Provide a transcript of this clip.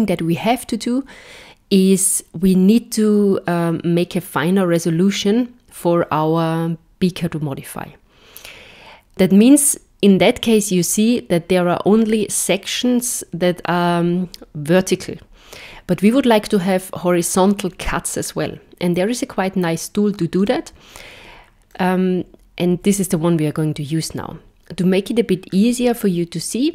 that we have to do is we need to make a final resolution for our beaker to modify. That means in that case you see that there are only sections that are vertical, but we would like to have horizontal cuts as well. And there is a quite nice tool to do that. And this is the one we are going to use now. To make it a bit easier for you to see,